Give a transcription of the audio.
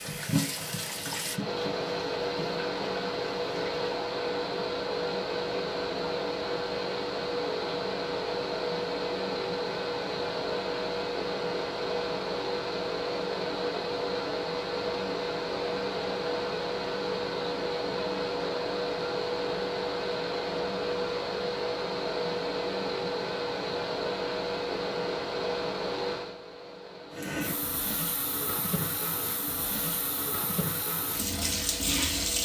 (no speech)